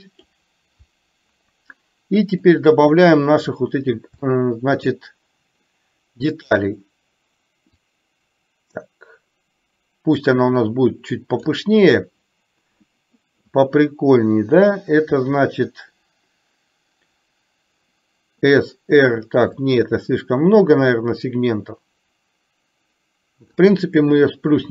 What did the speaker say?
И теперь добавляем наших вот этих, значит, деталей. Так. Пусть она у нас будет чуть попышнее, поприкольнее, да? Это значит SR. Так, не, это слишком много, наверное, сегментов. В принципе, мы ее сплюснем.